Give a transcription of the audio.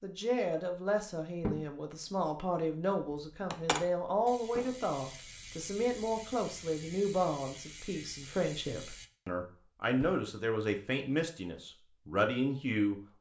The Jed of Lesser Helium, with a small party of nobles, accompanied them all the way to Thoth to cement more closely the new bonds of peace and friendship. I noticed that there was a faint mistiness, ruddy in hue,